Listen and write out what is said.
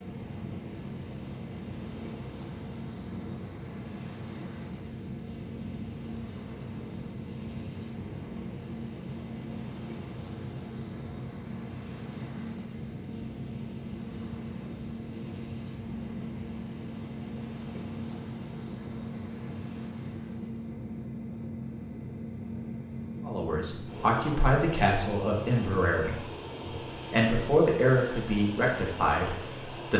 Followers occupied the castle of Inverary, and before the error could be rectified, the